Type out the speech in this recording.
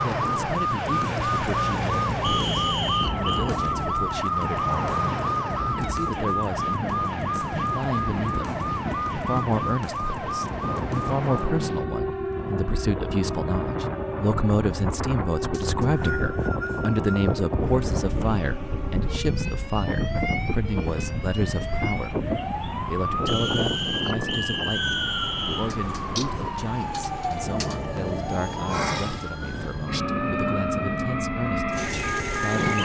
in spite of her dutiness with which she noted her duties, and the diligence with which she noted all, you could see that there was, in her mind, lying beneath it all, a far more earnest purpose, and a far more personal one, in the pursuit of useful knowledge. Locomotives and steamboats were described to her under the names of horses of fire and ships of fire. Printing was letters of power. The electric telegraph, messages of lightning. The organ, lute of giants, and so on. Belle's dark eyes rested on me for a moment, with a glance of intense earnestness, found in